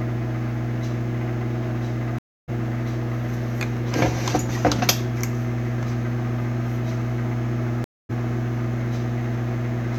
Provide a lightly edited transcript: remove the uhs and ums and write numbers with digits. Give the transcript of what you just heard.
(no speech)